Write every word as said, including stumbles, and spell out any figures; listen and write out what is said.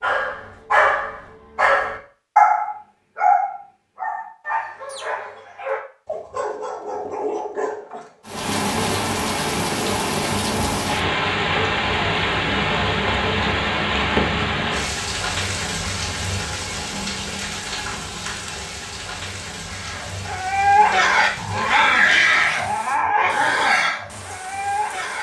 (no speech)